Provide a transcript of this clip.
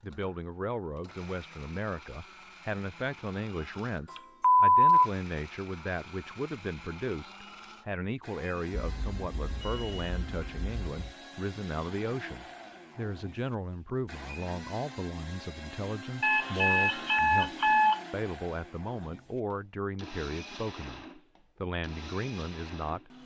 The building of railroads in western America had an effect on English rents identical in nature with that which would have been produced had an equal area of somewhat less fertile land touching England risen out of the ocean. There is a general improvement along all the lines of intelligence, morals, and health available at the moment or during the period spoken of. The land in Greenland is not,